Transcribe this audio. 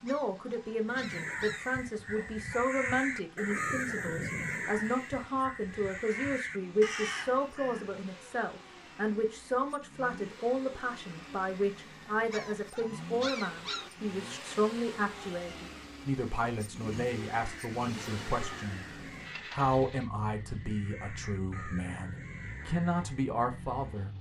Nor could it be imagined that Francis would be so romantic in his principles as not to hearken to a casuistry which was so plausible in itself, and which so much flattered all the passions by which, either as a prince or a man, he was strongly actuated. Neither Pilate nor they asked the one true question: how am I to be a true man? Cannot be our Father